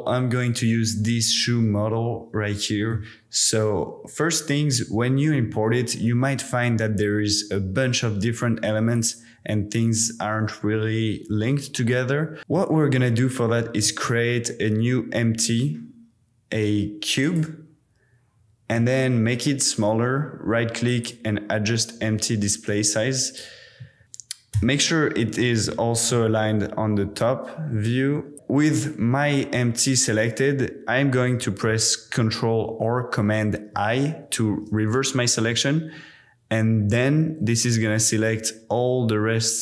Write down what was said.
I'm going to use this shoe model right here. So first things, when you import it, you might find that there is a bunch of different elements and things aren't really linked together. What we're gonna do for that is create a new empty, a cube, and then make it smaller, right click and adjust empty display size. Make sure it is also aligned on the top view. With my empty selected, I'm going to press Ctrl or Command I to reverse my selection. And then this is gonna select all the rest